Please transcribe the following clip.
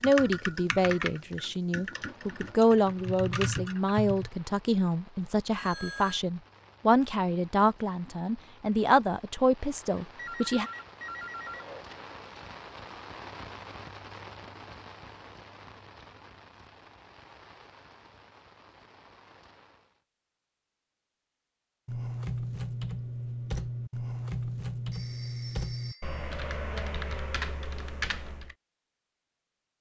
Nobody could be very dangerous, she knew, who could go along the road whistling "My Old Kentucky Home" in such a happy fashion. One carried a dark lantern, and the other a toy pistol, which he